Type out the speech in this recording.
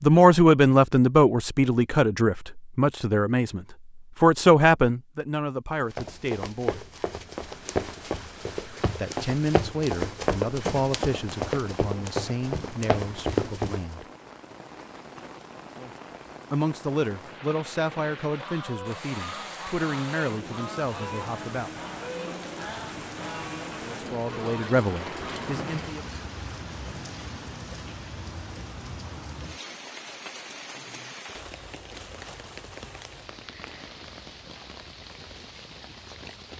The Moors who had been left in the boat were speedily cut adrift, much to their amazement, for it so happened that none of the pirates had stayed on board. That 10 minutes later, another fall of fishes occurred upon the same narrow strip of land. Amongst the litter, little sapphire-colored finches were feeding, twittering merrily to themselves as they hopped about. A sprawled belated reveler, his empty...